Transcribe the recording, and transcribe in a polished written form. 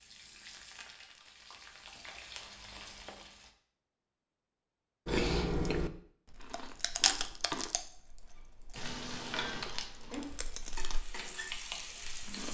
(no speech)